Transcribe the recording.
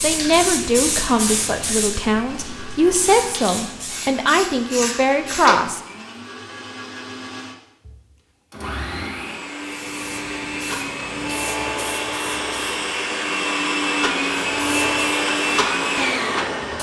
They never do come to such little towns. You said so, and I think you are very cross.